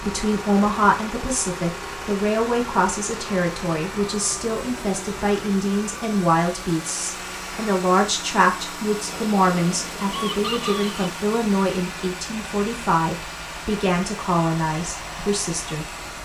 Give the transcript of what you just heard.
Between Omaha and the Pacific, the railway crosses a territory which is still infested by Indians and wild beasts, and a large tract which the Mormons, after they were driven from Illinois in 1845, began to colonize, persisted.